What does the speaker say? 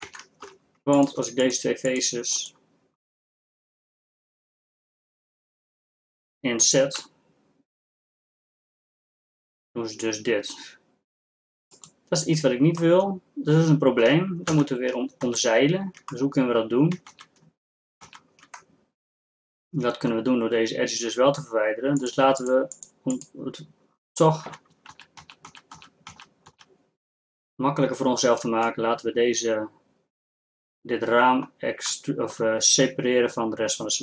Want als ik deze twee faces inzet, doen ze dus dit. Dat is iets wat ik niet wil. Dus dat is een probleem. Dan moeten we weer omzeilen. Dus hoe kunnen we dat doen? Dat kunnen we doen door deze edges dus wel te verwijderen. Dus laten we het toch makkelijker voor onszelf te maken. Laten we dit raam separeren van de rest van de